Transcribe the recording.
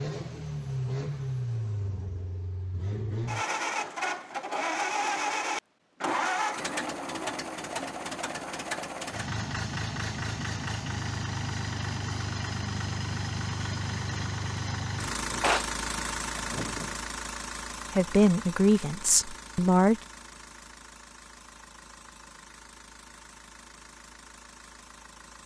Have been a grievance. Large.